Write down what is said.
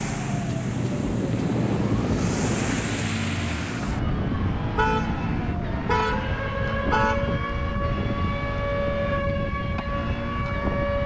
(no speech)